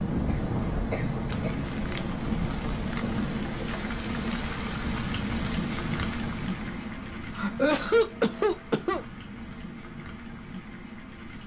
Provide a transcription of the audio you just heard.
(no speech)